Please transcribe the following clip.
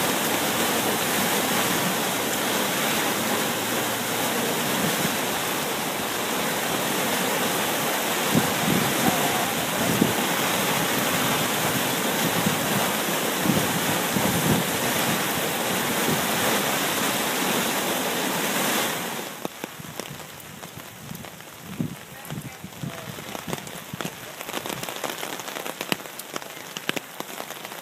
(no speech)